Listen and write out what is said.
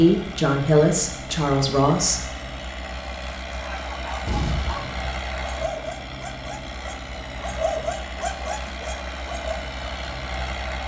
John Hillis, Charles Ross.